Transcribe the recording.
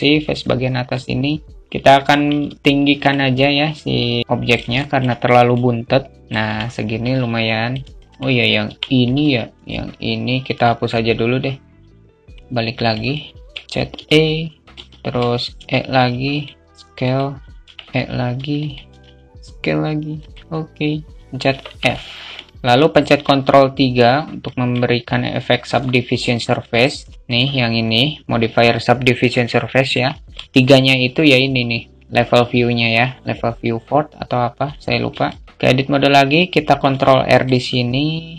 face bagian atas ini kita akan tinggikan aja ya si objeknya karena terlalu buntet. Nah segini lumayan. Oh iya, yang ini kita hapus aja dulu deh. Balik lagi, Ctrl E, terus E lagi, scale, E lagi, scale lagi. Oke, pencet F. Lalu pencet Ctrl 3 untuk memberikan efek subdivision surface. Nih yang ini, modifier subdivision surface ya. Tiganya itu ya ini nih, level view-nya ya, level view port atau apa, saya lupa. Ke edit mode lagi, kita Ctrl R di sini.